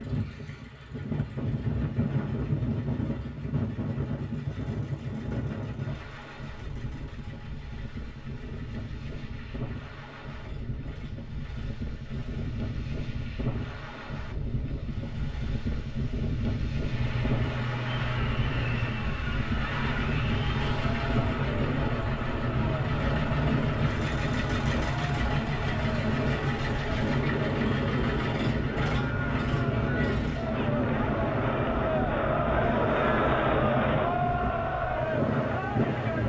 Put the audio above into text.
(no speech)